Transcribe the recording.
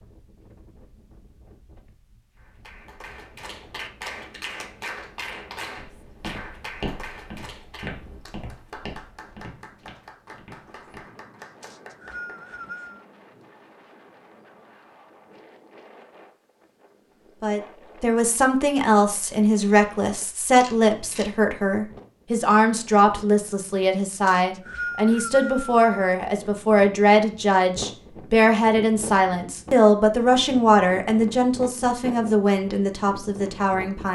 But there was something else in his reckless, set lips that hurt her. His arms dropped listlessly at his side, and he stood before her as before a dread judge, bareheaded and silent. Still but the rushing water and the gentle soughing of the wind in the tops of the towering pines.